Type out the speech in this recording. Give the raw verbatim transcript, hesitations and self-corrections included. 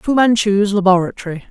Fu Manchu's laboratory.